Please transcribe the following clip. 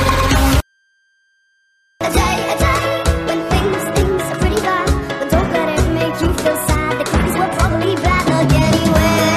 (no speech)